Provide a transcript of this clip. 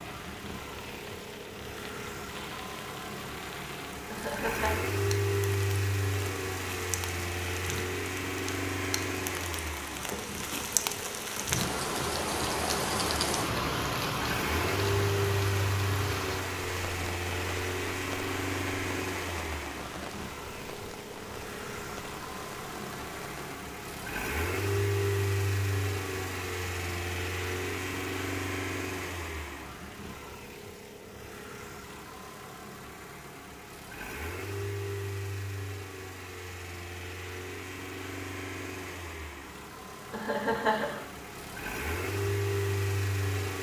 (no speech)